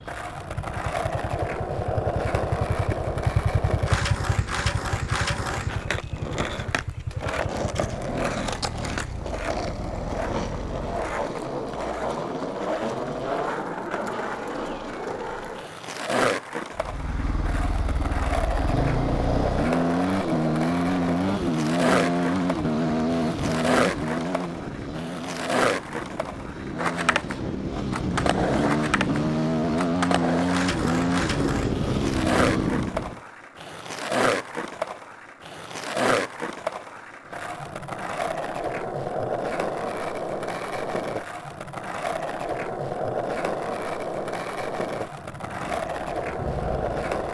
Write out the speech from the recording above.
(no speech)